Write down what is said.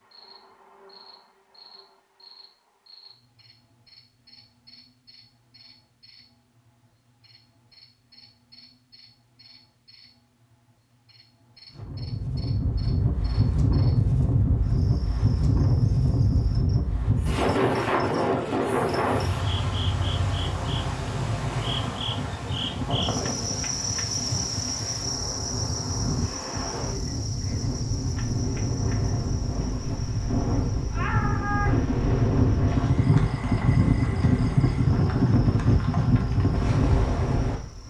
(no speech)